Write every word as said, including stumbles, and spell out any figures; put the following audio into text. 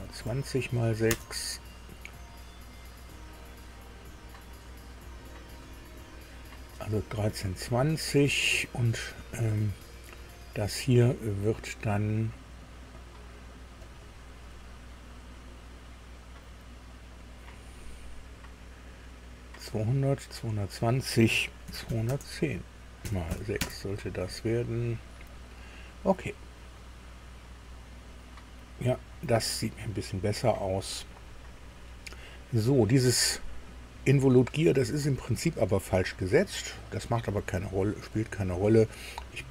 zwanzig mal sechs. Also dreizehn zwanzig und ähm, das hier wird dann zweihundert, zweihundertzwanzig, zweihundertzehn mal sechs sollte das werden. Okay. Ja, das sieht ein bisschen besser aus. So, dieses Involute Gear, das ist im Prinzip aber falsch gesetzt. Das macht aber keine Rolle, spielt keine Rolle. Ich